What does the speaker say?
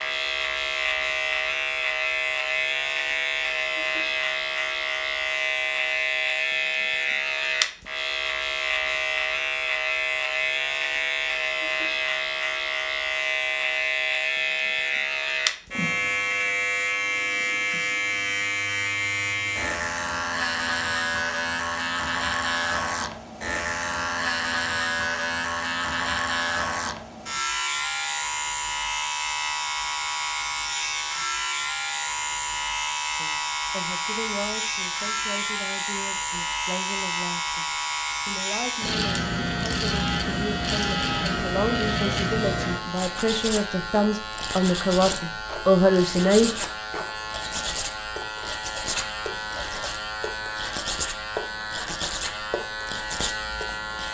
There has given rise to associated ideas and explosion of laughter. In a light manner, this confidence produced endless and prolonged insensibility by pressure of the thumbs on the carotid, or hallucinate.